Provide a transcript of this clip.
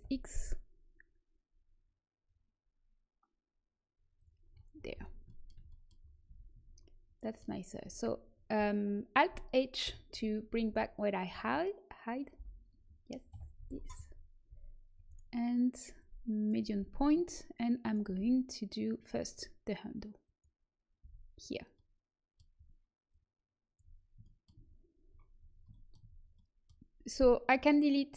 X. There. That's nicer. So Alt H to bring back what I hide. Yes, this. And median point, and I'm going to do first the handle here. So I can delete